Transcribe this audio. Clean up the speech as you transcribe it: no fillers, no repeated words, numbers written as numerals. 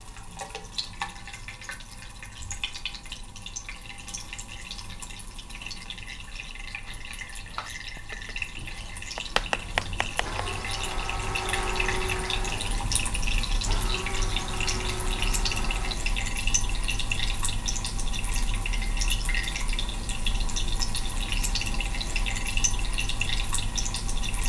(no speech)